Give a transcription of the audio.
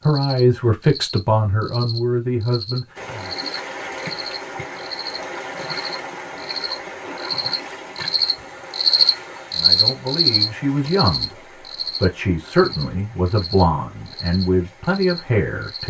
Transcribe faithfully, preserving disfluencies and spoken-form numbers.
Her eyes were fixed upon her unworthy husband. I don't believe she was young, but she certainly was a blonde, and with plenty of hair